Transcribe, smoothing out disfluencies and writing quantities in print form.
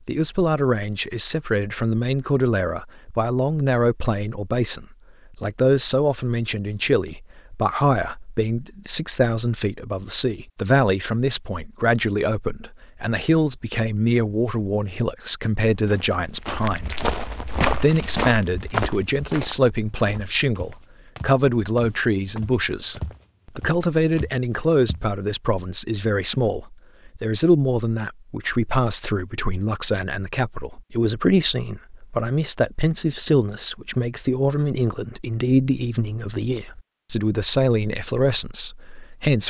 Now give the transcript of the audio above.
The Uspallata Range is separated from the main Cordillera by a long narrow plain or basin, like those so often mentioned in Chile, but higher, being 6,000 feet above the sea. The valley from this point gradually opened, and the hills became mere water-worn hillocks compared to the giants behind. It then expanded into a gently sloping plain of shingle, covered with low trees and bushes. The cultivated and enclosed part of this province is very small. There is little more than that which we passed through between Luxan and the capital. It was a pretty scene, but I missed that pensive stillness which makes the autumn in England indeed the evening of the year, with a saline efflorescence. Hence